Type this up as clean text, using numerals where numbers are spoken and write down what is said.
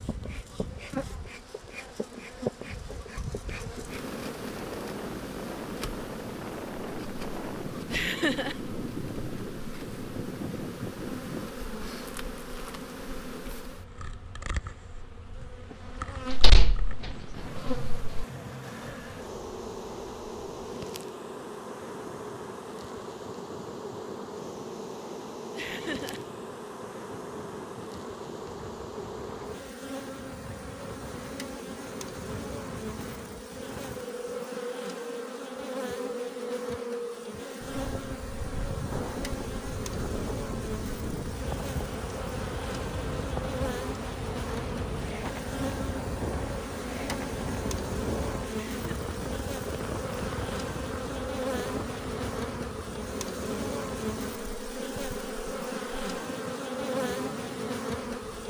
(no speech)